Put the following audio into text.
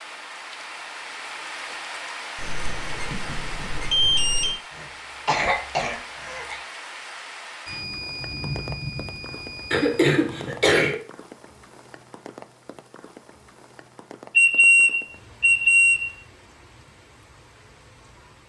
(no speech)